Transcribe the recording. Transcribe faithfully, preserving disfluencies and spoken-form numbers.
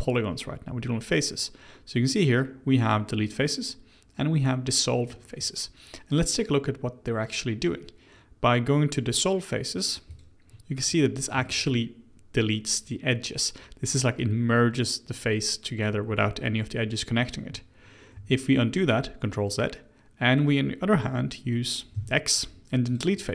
polygons right now. We're dealing with faces. So you can see here, we have delete faces and we have dissolve faces. And let's take a look at what they're actually doing. By going to dissolve faces, you can see that this actually deletes the edges. This is like it merges the face together without any of the edges connecting it. If we undo that, control Z, and we on the other hand use X and then delete face,